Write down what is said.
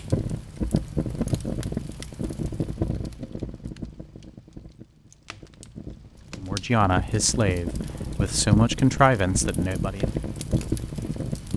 Morgiana, his slave, with so much contrivance that nobody